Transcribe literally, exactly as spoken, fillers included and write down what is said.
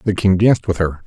The king danced with her.